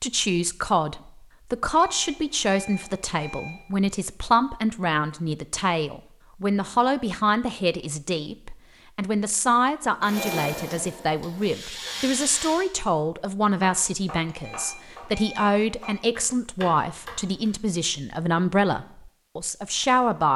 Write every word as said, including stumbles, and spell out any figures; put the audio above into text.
to choose cod. The cod should be chosen for the table when it is plump and round near the tail, when the hollow behind the head is deep, and when the sides are undulated as if they were ribbed. There is a story told of one of our city bankers that he owed an excellent wife to the interposition of an umbrella, of shower bath